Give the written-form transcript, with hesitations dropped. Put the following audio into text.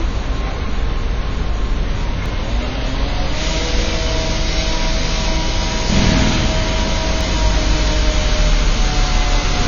(no speech)